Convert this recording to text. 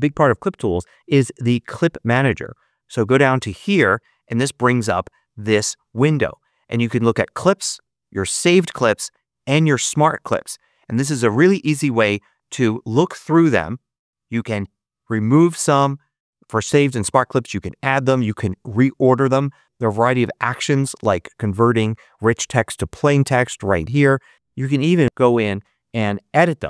big part of ClipTools is the clip manager. So go down to here, and this brings up this window. And you can look at clips, your saved clips, and your smart clips. And this is a really easy way to look through them. You can remove some. For saved and smart clips, you can add them. You can reorder them. There are a variety of actions like converting rich text to plain text right here. You can even go in and edit them.